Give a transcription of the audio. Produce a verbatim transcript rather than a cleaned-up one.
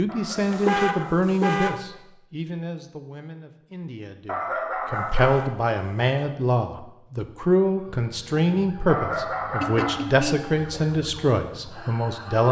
You descend into the burning abyss, even as the women of India do, compelled by a mad law, the cruel, constraining purpose of which desecrates and destroys the most delicate